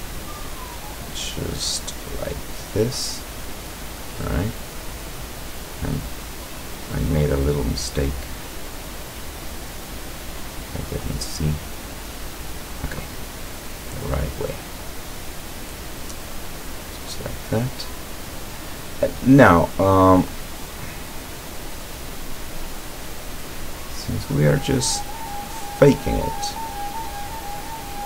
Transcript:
just like this. Alright, and I made a little mistake. I didn't see. Okay, the right way. Just like that. Now, since we are just faking it,